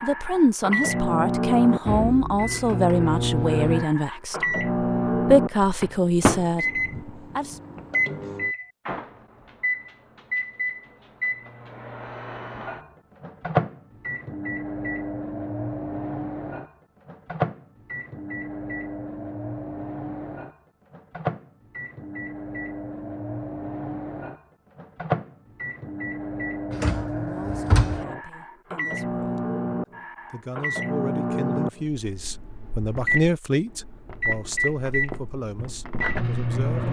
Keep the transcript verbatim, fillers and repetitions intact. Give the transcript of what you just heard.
The prince, on his part, came home also very much wearied and vexed. "Big Kafiko," he said, "I've s The gunners were already kindling fuses when the buccaneer fleet, while still heading for Palomas, was observed